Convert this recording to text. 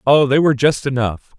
Oh, they were just enough.